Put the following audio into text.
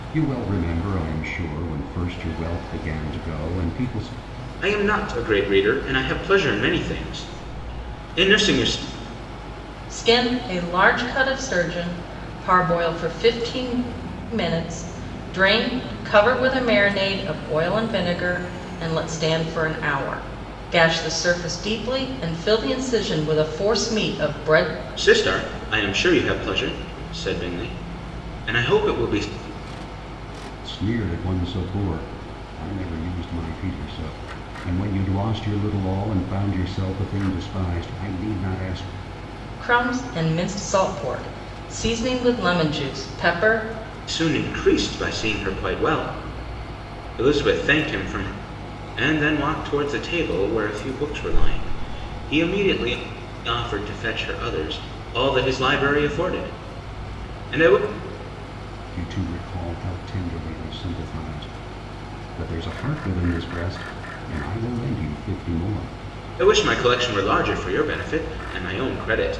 You well remember, I am sure, when first your wealth began to go, and people... I am not a great reader, and I have pleasure in many things. In nursing your... Skin a large cut of sturgeon, parboil for 15 minutes, drain, cover with a marinade of oil and vinegar, and let stand for an hour. Gash the surface deeply and fill the incision with a force meat of bread... Sister, I am sure you have pleasure, said Bingley, and I hope it will be... Sneered at one so poor. I never used my Peter so. And when you'd lost your little all and found yourself a thing despised, I need not ask... Crumbs and minced salt pork, seasoning with lemon juice, pepper... Soon increased by seeing her quite well. Elizabeth thanked him from her, and then walked towards the table where a few books were lying. He immediately offered to fetch her others, all that his library afforded. And I would... You two recall how tenderly they sympathized. But there's a heart within this breast, and I will lend you 50 more. I wish my collection were larger for your benefit and my own credit.